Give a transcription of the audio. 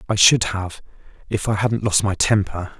I should have, if I hadn't lost my temper